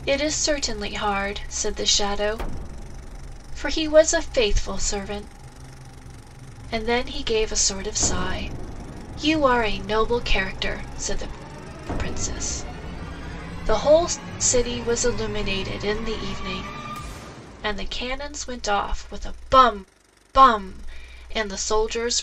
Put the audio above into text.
"It is certainly hard," said the Shadow, "for he was a faithful servant." And then he gave a sort of sigh. "You are a noble character," said the Princess. The whole city was illuminated in the evening, and the cannons went off with a bum, bum, and the soldiers